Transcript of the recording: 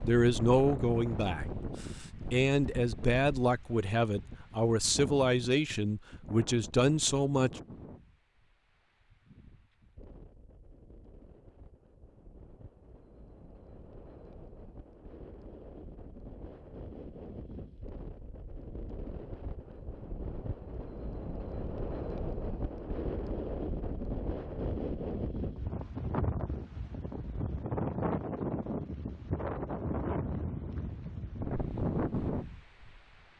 There is no going back. And as bad luck would have it, our civilization, which has done so much